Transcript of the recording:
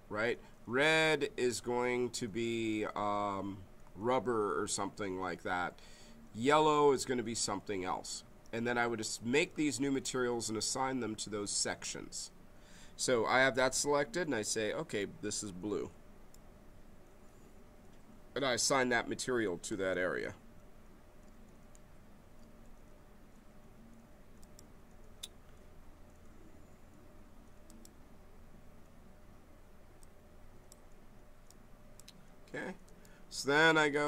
right? Red is going to be rubber or something like that. Yellow is going to be something else. And then I would just make these new materials and assign them to those sections. So I have that selected, and I say, okay, this is blue. And I assign that material to that area. Okay, so then I go